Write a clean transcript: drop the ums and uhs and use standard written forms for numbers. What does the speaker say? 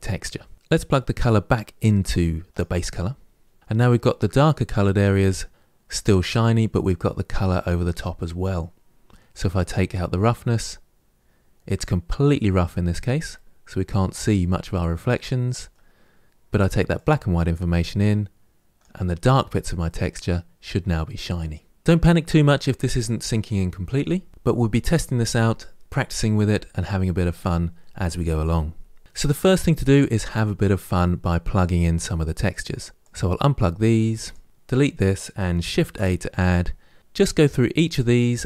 texture. Let's plug the color back into the base color. And now we've got the darker colored areas still shiny, but we've got the color over the top as well. So if I take out the roughness, it's completely rough in this case, so we can't see much of our reflections. But I take that black and white information in, and the dark bits of my texture should now be shiny. Don't panic too much if this isn't sinking in completely, but we'll be testing this out, practicing with it, and having a bit of fun as we go along. So the first thing to do is have a bit of fun by plugging in some of the textures. So I'll unplug these, delete this, and Shift A to add. Just go through each of these